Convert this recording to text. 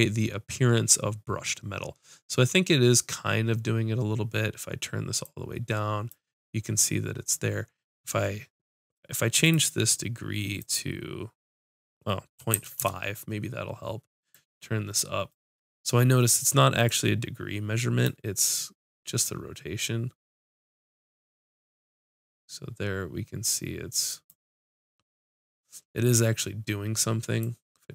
the appearance of brushed metal. So I think it is kind of doing it a little bit. If I turn this all the way down, you can see that it's there. If I change this degree to 0.5, maybe that'll help. Turn this up. So I notice it's not actually a degree measurement. It's just a rotation. So there we can see it is actually doing something. If I